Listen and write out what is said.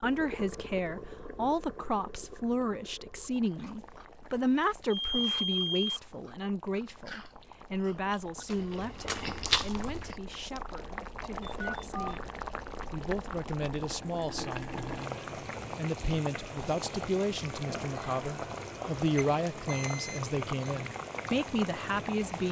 Under his care, all the crops flourished exceedingly, but the master proved to be wasteful and ungrateful, and Rubezahl soon left him and went to be shepherd to his next neighbor. We both recommended a small sum for him, and the payment, without stipulation to Mr. Micawber, of the Uriah claims as they came in. Make me the happiest being